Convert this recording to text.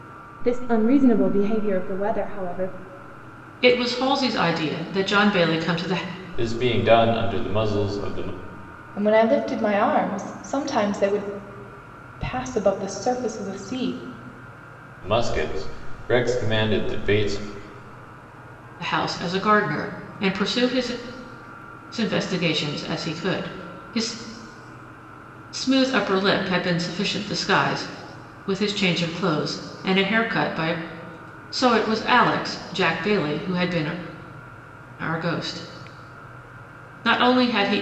This unreasonable behavior of the weather, however... It was Halsey's idea that John Bailey come to the... is being done under the muzzles of the... And when I lifted my arms, sometimes they would pass above the surface of the sea. Muskets. Rex commanded that Bates... the house as a gardener, and pursue his investigations as he could. His smooth upper lip had been sufficient disguise, with his change of clothes, and a haircut by... So it was Alex, Jack Bailey, who had been our ghost. Not only had he